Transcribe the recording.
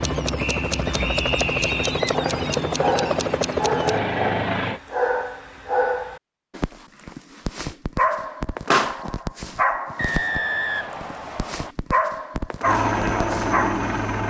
(no speech)